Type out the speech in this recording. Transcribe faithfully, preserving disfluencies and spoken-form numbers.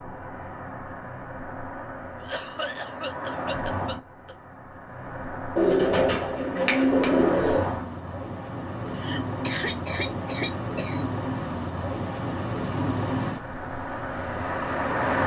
(no speech)